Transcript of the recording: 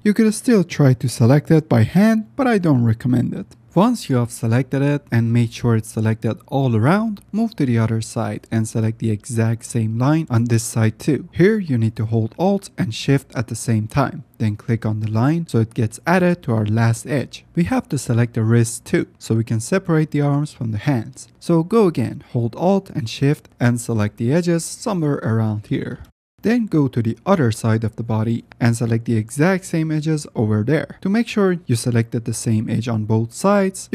You could still try to select it by hand, but I don't recommend it. Once you have selected it and made sure it's selected all around, move to the other side and select the exact same line on this side too. Here you need to hold Alt and Shift at the same time. Then click on the line so it gets added to our last edge. We have to select the wrist too, so we can separate the arms from the hands. So go again, hold Alt and Shift and select the edges somewhere around here. Then go to the other side of the body and select the exact same edges over there. To make sure you selected the same edge on both sides,